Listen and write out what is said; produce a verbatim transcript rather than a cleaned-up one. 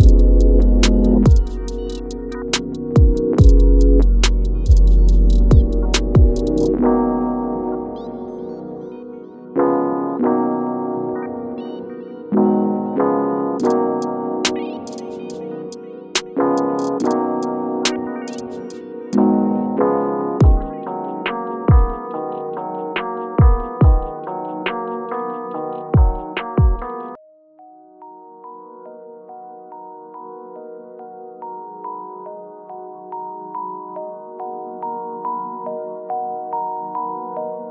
(no speech)